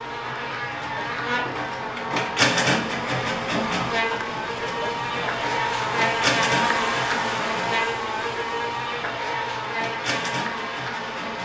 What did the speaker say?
(no speech)